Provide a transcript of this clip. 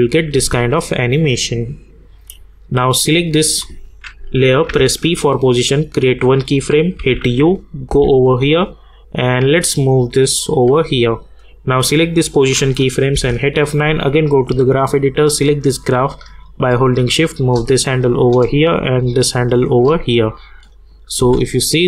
you'll get this kind of animation. Now select this layer, press P for position, create one keyframe, hit U, go over here, and let's move this over here. Now select this position keyframes and hit F9. Again go to the graph editor, select this graph, by holding shift move this handle over here and this handle over here. So if you see,